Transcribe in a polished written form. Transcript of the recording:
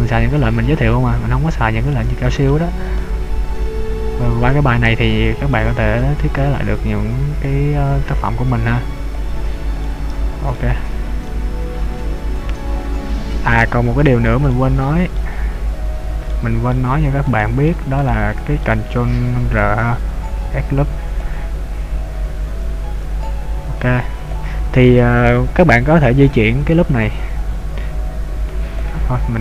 Mình xài những cái lệnh mình giới thiệu không à, mình không có xài những cái lệnh như cao siêu đó. Và qua cái bài này thì các bạn có thể thiết kế lại được những cái tác phẩm của mình ha. Ok. Còn một cái điều nữa mình quên nói cho các bạn biết, đó là cái Ctrl R X-Loop. Ok, thì các bạn có thể di chuyển cái loop này. Thôi,